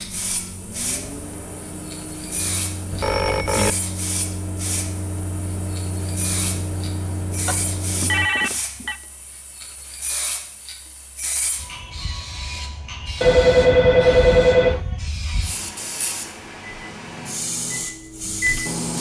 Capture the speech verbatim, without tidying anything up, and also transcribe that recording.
(no speech)